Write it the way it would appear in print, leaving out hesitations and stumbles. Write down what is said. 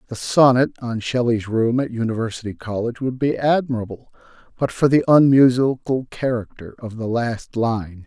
The sonnet on Shelley's room at University College would be admirable, but for the unmusical character of the last line.